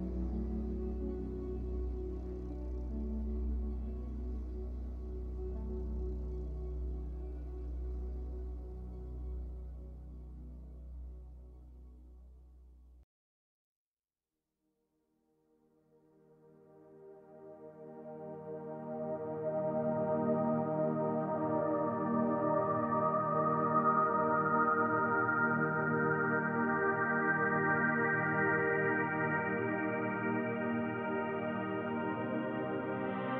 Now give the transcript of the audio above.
(no speech)